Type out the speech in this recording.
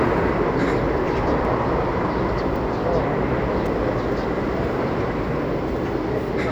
(no speech)